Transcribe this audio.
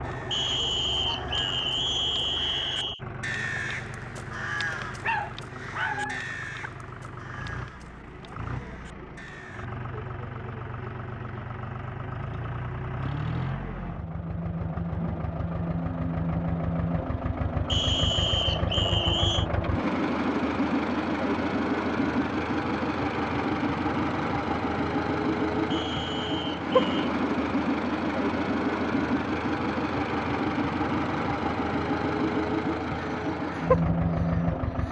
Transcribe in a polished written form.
(no speech)